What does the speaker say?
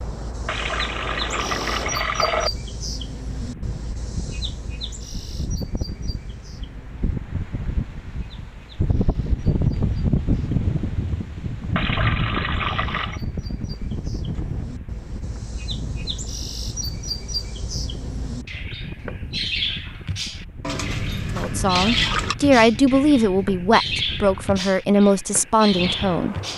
Song. Dear, I do believe it will be wet, broke from her in a most desponding tone.